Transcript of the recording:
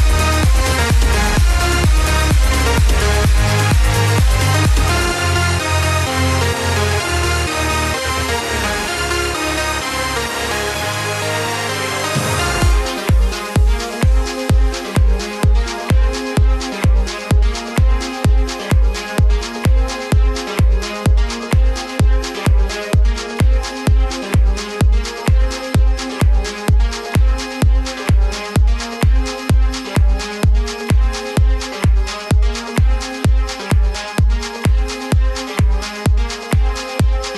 (no speech)